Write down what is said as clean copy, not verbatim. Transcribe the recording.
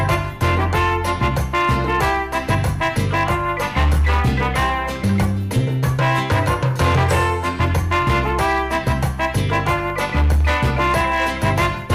(no speech)